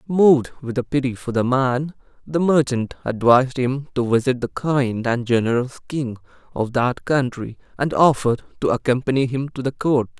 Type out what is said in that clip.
Moved with a pity for the man, the merchant advised him to visit the kind and generous king of that country and offered to accompany him to the court.